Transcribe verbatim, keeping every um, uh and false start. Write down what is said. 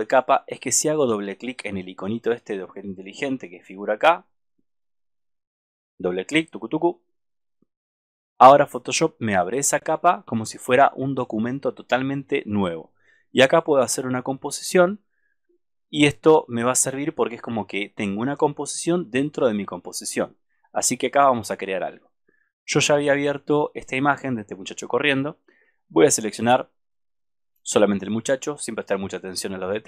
de capa es que si hago doble clic en el iconito este de objeto inteligente que figura acá, doble clic, tucu tucu, ahora Photoshop me abre esa capa como si fuera un documento totalmente nuevo. Y acá puedo hacer una composición y esto me va a servir porque es como que tengo una composición dentro de mi composición. Así que acá vamos a crear algo. Yo ya había abierto esta imagen de este muchacho corriendo. Voy a seleccionar solamente el muchacho, siempre prestar mucha atención a los detalles.